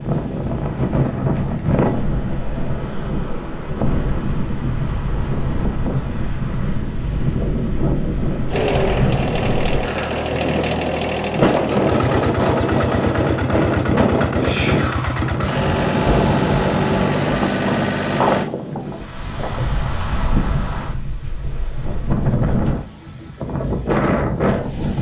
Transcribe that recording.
(no speech)